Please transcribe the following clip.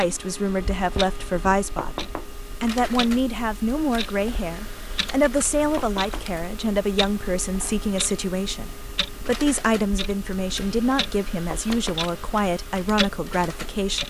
Christ was rumored to have left for Wiesbaden, and that one need have no more gray hair, and of the sale of a light carriage, and of a young person seeking a situation. But these items of information did not give him, as usual, a quiet, ironical gratification.